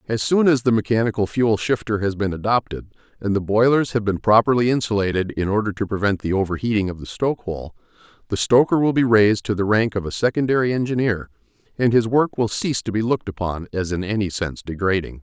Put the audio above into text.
As soon as the mechanical fuel shifter has been adopted, and the boilers have been properly insulated in order to prevent the overheating of the stoke hole, the stoker will be raised to the rank of a secondary engineer, and his work will cease to be looked upon as in any sense degrading.